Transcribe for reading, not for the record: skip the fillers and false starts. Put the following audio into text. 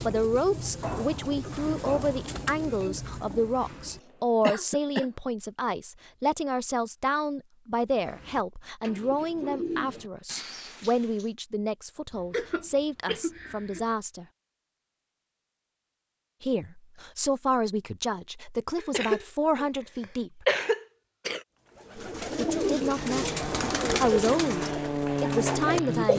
but the ropes which we threw over the angles of the rocks or salient points of ice, letting ourselves down by their help and drawing them after us when we reached the next foothold, saved us from disaster. Here, so far as we could judge, the cliff was about 400 feet deep. It did not matter. I was old. It was time that I